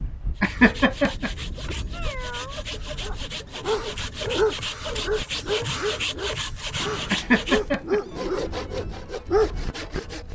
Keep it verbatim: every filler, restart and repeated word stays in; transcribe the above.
(no speech)